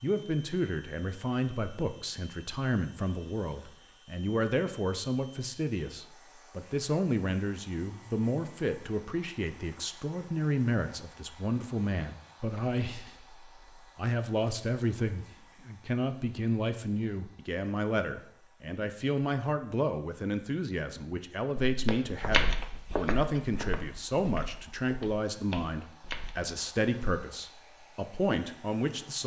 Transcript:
You have been tutored and refined by books and retirement from the world, and you are therefore somewhat fastidious. But this only renders you the more fit to appreciate the extraordinary merits of this wonderful man. But I have lost everything. I cannot begin life anew. Began my letter, and I feel my heart glow with an enthusiasm which elevates me to heaven, for nothing contributes so much to tranquilize the mind as a steady purpose, a point on which the